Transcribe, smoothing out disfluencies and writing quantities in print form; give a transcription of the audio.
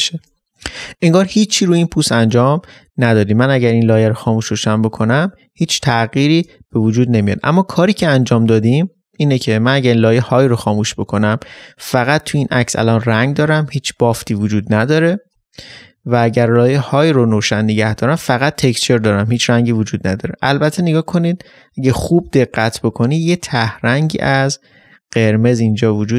بشه. انگار هیچی روی این پوست انجام ندادی. من اگر این لایر خاموش روشن بکنم هیچ تغییری به وجود نمیاد. اما کاری که انجام دادیم اینه که من اگر لایه های رو خاموش بکنم فقط تو این عکس الان رنگ دارم، هیچ بافتی وجود نداره، و اگر لایه های رو روشن نگه دارم فقط تکسچر دارم، هیچ رنگی وجود نداره. البته نگاه کنید اگه خوب دقت بکنی یه ته رنگی از قرمز اینجا وجود